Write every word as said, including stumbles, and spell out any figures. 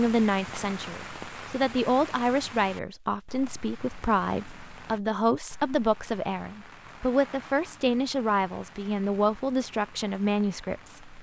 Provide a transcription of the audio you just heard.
of the ninth century, so that the old Irish writers often speak with pride of the hosts of the books of Aaron. But with the first Danish arrivals began the woeful destruction of manuscripts,